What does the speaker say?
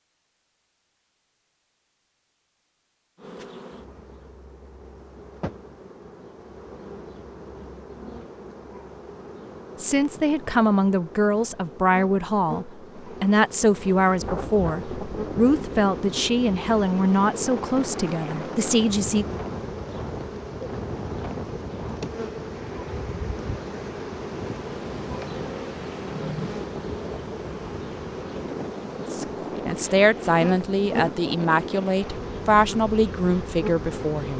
Since they had come among the girls of Briarwood Hall, and that so few hours before, Ruth felt that she and Helen were not so close together. The stage, you see... and stared silently at the immaculate, fashionably groomed figure before him.